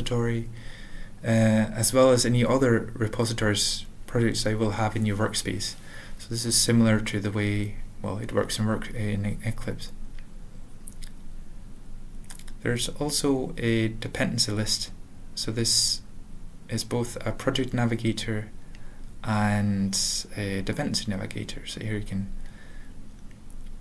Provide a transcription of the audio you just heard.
repository, as well as any other repositories projects I will have in your workspace. So this is similar to the way, well, it works in Eclipse. There's also a dependency list. So this is both a project navigator and a dependency navigator. So here you can